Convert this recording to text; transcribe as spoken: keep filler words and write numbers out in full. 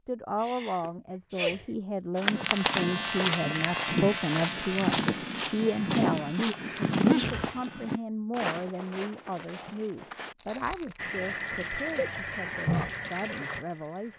acted all along as though he had learned some things he had not spoken of to us. He and Helen could comprehend more than we others knew, but I was still prepared to take a sudden revelation.